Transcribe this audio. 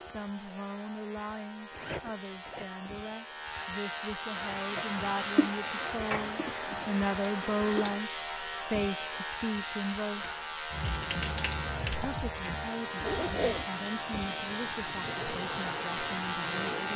Some prone or lying, others stand erect, this with the head and that one with the soul, another bow-like, face to speech in verse. Perfectly elegant, yet at intermits elusive fabrication of dressing and diameter